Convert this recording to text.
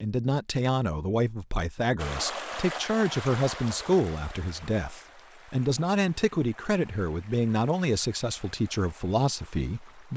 And did not Theano, the wife of Pythagoras, take charge of her husband's school after his death? And does not antiquity credit her with being not only a successful teacher of philosophy,